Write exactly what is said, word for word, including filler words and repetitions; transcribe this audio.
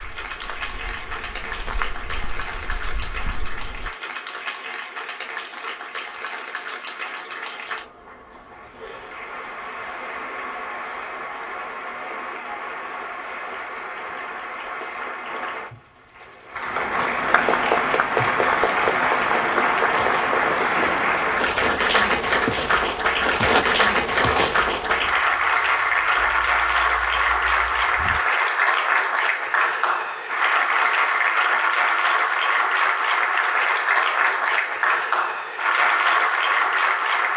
(no speech)